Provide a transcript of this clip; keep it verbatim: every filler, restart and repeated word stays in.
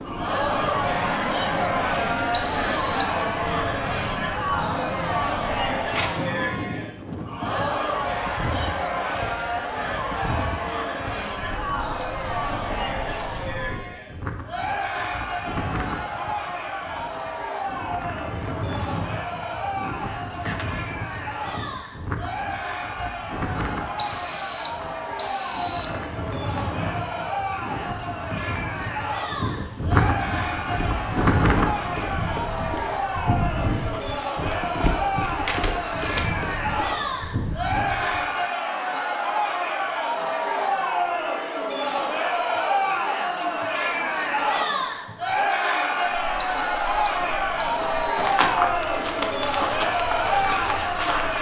(no speech)